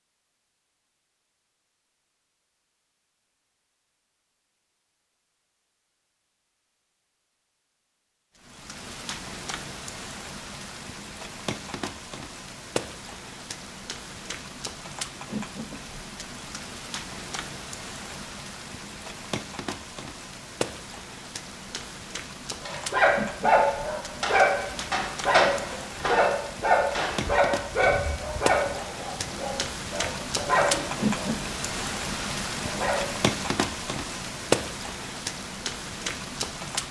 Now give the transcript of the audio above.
(no speech)